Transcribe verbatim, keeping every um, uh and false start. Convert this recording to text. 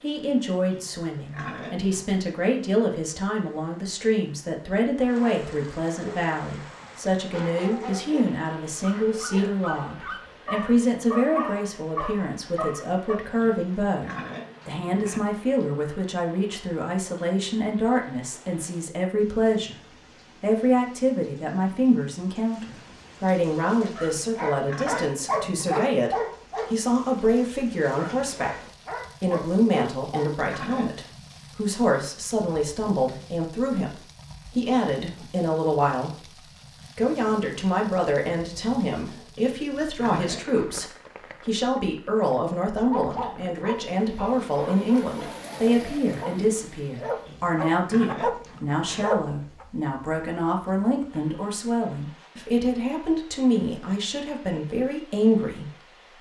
He enjoyed swimming, and he spent a great deal of his time along the streams that threaded their way through Pleasant Valley. Such a canoe is hewn out of a single cedar log and presents a very graceful appearance with its upward curving bow. The hand is my feeler with which I reach through isolation and darkness and seize every pleasure, every activity that my fingers encounter. Riding round this circle at a distance to survey it, he saw a brave figure on horseback, in a blue mantle and a bright helmet, whose horse suddenly stumbled and threw him. He added, in a little while, "Go yonder to my brother and tell him, if he withdraw his troops, he shall be Earl of Northumberland, and rich and powerful in England." They appear and disappear, are now deep, now shallow, now broken off or lengthened or swelling. If it had happened to me, I should have been very angry.